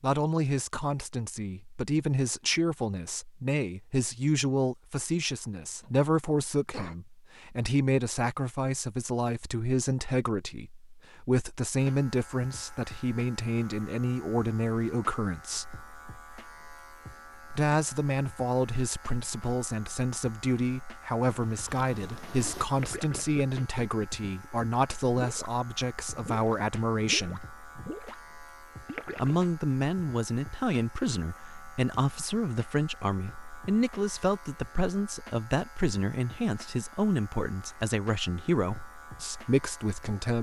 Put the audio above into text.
not only his constancy, but even his cheerfulness, nay, his usual facetiousness, never forsook him, and he made a sacrifice of his life to his integrity, with the same indifference that he maintained in any ordinary occurrence. And as the man followed his principles and sense of duty, however misguided, his constancy and integrity are not the less objects of our admiration. Among the men was an Italian prisoner, an officer of the French army, and Nicholas felt that the presence of that prisoner enhanced his own importance as a Russian hero. Mixed with contempt